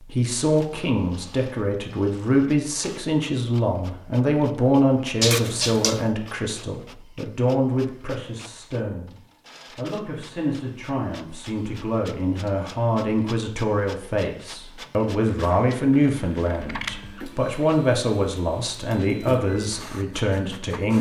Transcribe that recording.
He saw kings decorated with rubies 6 inches long, and they were borne on chairs of silver and crystal, adorned with precious stones. A look of sinister triumph seemed to glow in her hard inquisitorial face. With Raleigh for Newfoundland, but one vessel was lost and the others returned to England.